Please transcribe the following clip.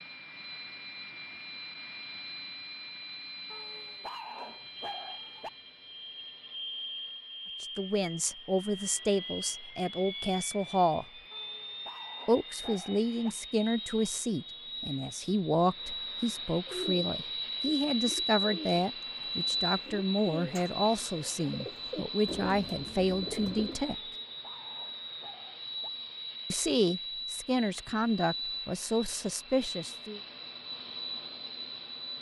The winds over the stables at Oldcastle Hall. Oakes was leading Skinner to a seat, and as he walked, he spoke freely. He had discovered that, which Dr. Moore had also seen, but which I had failed to detect. You see, Skinner's conduct was so suspicious